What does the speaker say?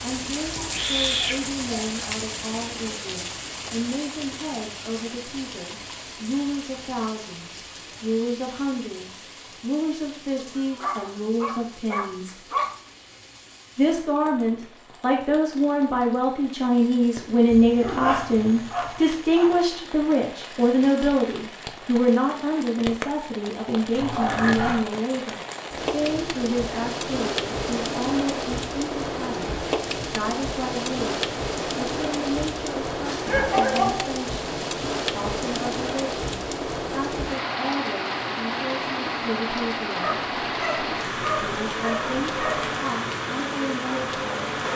and Harriet killed 80 men out of all Israel, and made them heads over the people, rulers of thousands, rulers of hundreds, rulers of 50s, and rulers of 10s. This garment, like those worn by wealthy Chinese when in native costume, distinguished the rich or the nobility, who were not under the necessity of engaging in manual labor. King Ahasuerus, whose almost instinctive habits, guided by rage, assumed the nature of custom and legislation, often of religion, acted as always encouragement to the patriarchs. He was open, hot, and full of melancholy.